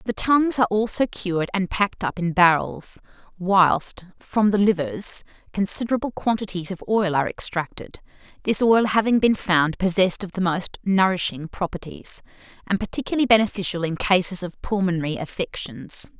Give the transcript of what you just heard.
The tongues are also cured and packed up in barrels, whilst, from the livers, considerable quantities of oil are extracted, this oil having been found possessed of the most nourishing properties, and particularly beneficial in cases of pulmonary affections.